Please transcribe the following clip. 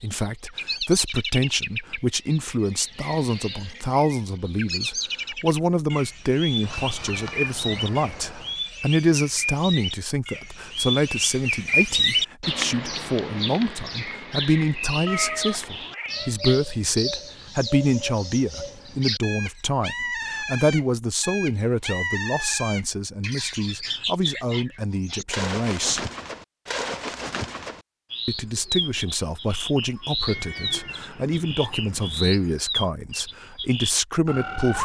In fact, this pretension, which influenced thousands upon thousands of believers, was one of the most daring impostures that ever saw the light. And it is astounding to think that, so late as 1780, its shoot, for a long time, had been entirely successful. His birth, he said, had been in Chaldea, in the dawn of time, and that he was the sole inheritor of the lost sciences and mysteries of his own and the Egyptian race. To distinguish himself by forging opera tickets and even documents of various kinds, indiscriminate